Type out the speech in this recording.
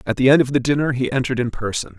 At the end of the dinner, he entered in person.